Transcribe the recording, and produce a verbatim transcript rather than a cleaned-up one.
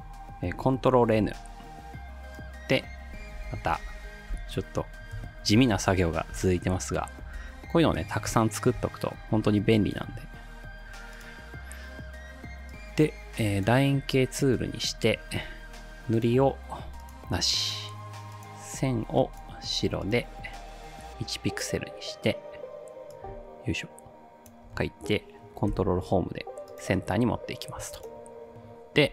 コントロール エヌ で、またちょっと地味な作業が続いてますが、こういうのをね、たくさん作っとくと本当に便利なんで。で、えー、楕円形ツールにして、塗りをなし、線を白でいちピクセルにして、よいしょ、書いて、コントロールホームでセンターに持っていきますと。で、